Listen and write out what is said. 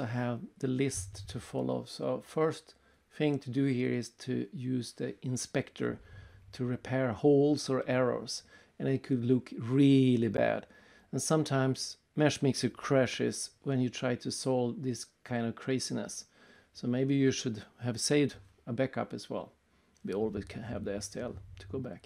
have the list to follow. So first thing to do here is to use the inspector to repair holes or errors, and it could look really bad. And sometimes Meshmixer crashes when you try to solve this kind of craziness. So maybe you should have saved a backup as well. We always can have the STL to go back.